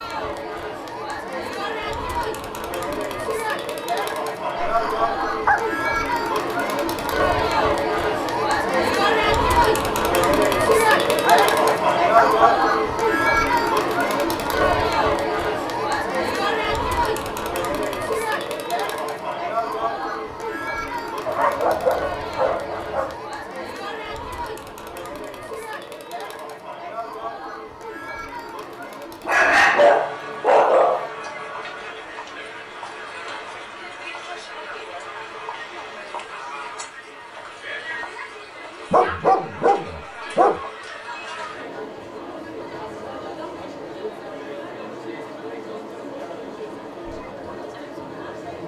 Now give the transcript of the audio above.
(no speech)